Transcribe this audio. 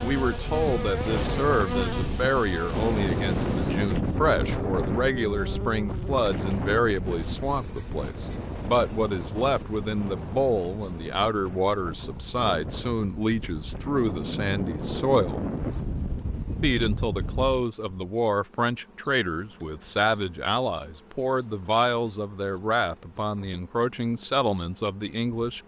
We were told that this served as a barrier only against the June fresh, for regular spring floods invariably swamp the place. But what is left within the bowl when the outer waters subside soon leaches through the sandy soil. Until the close of the war, French traders, with savage allies, poured the vials of their wrath upon the encroaching settlements of the English